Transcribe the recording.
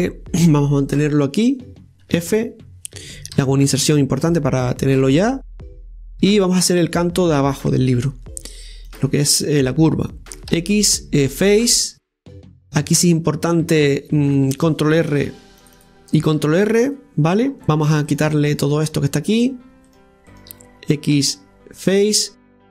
Vamos a mantenerlo aquí, F, le hago una inserción importante para tenerlo ya, y vamos a hacer el canto de abajo del libro, lo que es la curva. X, face, aquí sí es importante control R y control R, ¿vale? Vamos a quitarle todo esto que está aquí, X, face,